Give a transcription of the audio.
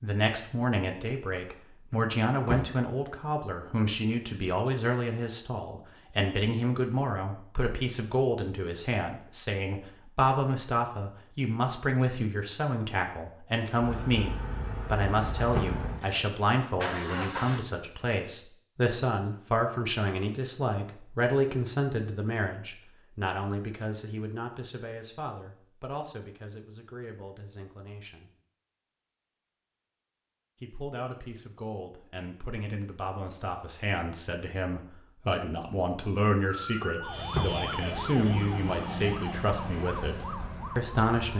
The next morning at daybreak, Morgiana went to an old cobbler whom she knew to be always early at his stall, and bidding him good morrow, put a piece of gold into his hand, saying, "Baba Mustapha, you must bring with you your sewing tackle, and come with me. But I must tell you, I shall blindfold you when you come to such a place." The son, far from showing any dislike, readily consented to the marriage, not only because he would not disobey his father, but also because it was agreeable to his inclination. He pulled out a piece of gold, and putting it into Baba Mustapha's hand, said to him, "I do not want to learn your secret, though I can assume you might safely trust me with it." Her astonishment